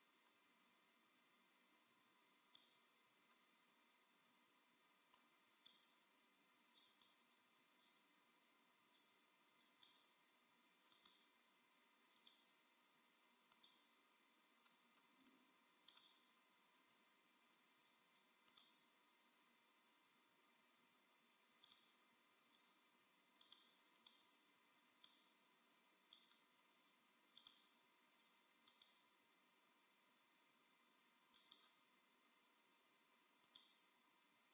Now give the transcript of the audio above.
(no speech)